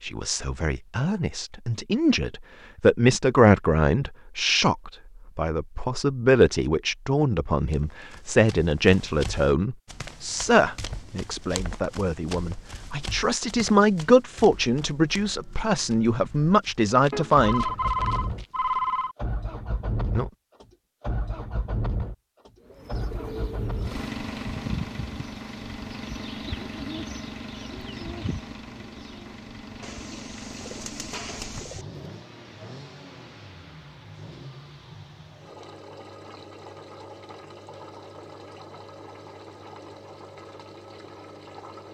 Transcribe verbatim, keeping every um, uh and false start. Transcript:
She was so very earnest and injured that Mister Gradgrind, shocked by the possibility which dawned upon him, said in a gentler tone, "Sir," explained that worthy woman, "I trust it is my good fortune to produce a person you have much desired to find." No.